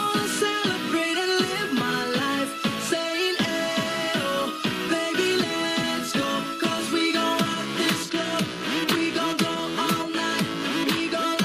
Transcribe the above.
(no speech)